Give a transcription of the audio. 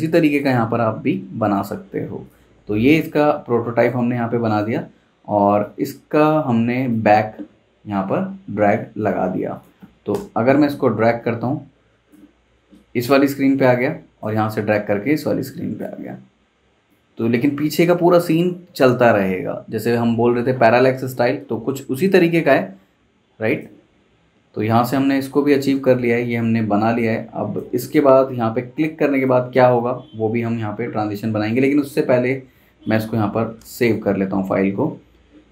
इसी तरीके का यहाँ पर आप भी बना सकते हो। तो ये इसका प्रोटोटाइप हमने यहाँ पे बना दिया और इसका हमने बैक यहाँ पर ड्रैग लगा दिया। तो अगर मैं इसको ड्रैग करता हूँ, इस वाली स्क्रीन पे आ गया और यहाँ से ड्रैग करके इस वाली स्क्रीन पे आ गया। तो लेकिन पीछे का पूरा सीन चलता रहेगा, जैसे हम बोल रहे थे पैरालैक्स स्टाइल, तो कुछ उसी तरीके का है, राइट। तो यहाँ से हमने इसको भी अचीव कर लिया है, ये हमने बना लिया है। अब इसके बाद यहाँ पे क्लिक करने के बाद क्या होगा वो भी हम यहाँ पे ट्रांजिशन बनाएंगे, लेकिन उससे पहले मैं इसको यहाँ पर सेव कर लेता हूँ फाइल को।